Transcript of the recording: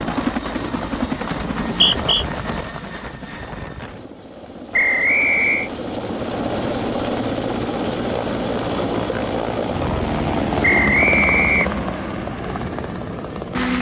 (no speech)